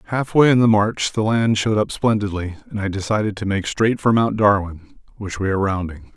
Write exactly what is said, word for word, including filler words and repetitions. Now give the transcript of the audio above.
Halfway in the march, the land showed up splendidly, and I decided to make straight for Mount Darwin, which we are rounding.